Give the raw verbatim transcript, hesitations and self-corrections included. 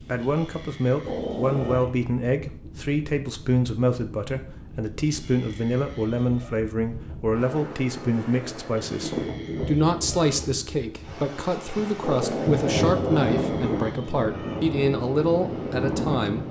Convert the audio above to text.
Add one cup of milk, one well beaten egg, three tablespoons of melted butter and a teaspoon of vanilla or lemon flavouring or a level teaspoon of mixed spices. Do not slice this cake, but cut through the crust with a sharp knife and break apart. Beat in a little at a time